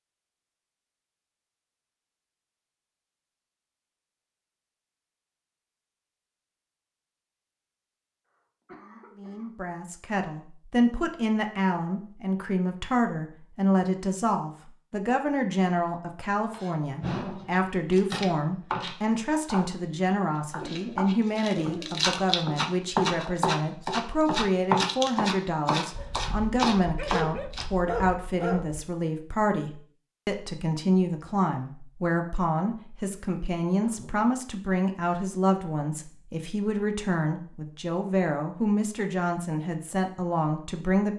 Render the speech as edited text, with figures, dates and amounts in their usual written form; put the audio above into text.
Mean brass kettle. Then put in the alum and cream of tartar and let it dissolve. The Governor General of California, after due form, and trusting to the generosity and humanity of the government which he represented, appropriated $400 on government account toward outfitting this relief party, fit to continue the climb, whereupon his companions promised to bring out his loved ones if he would return with Joe Vero, whom Mr. Johnson had sent along to bring the